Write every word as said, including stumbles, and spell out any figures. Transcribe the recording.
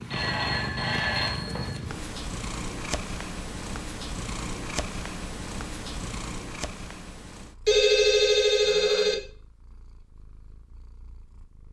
(no speech)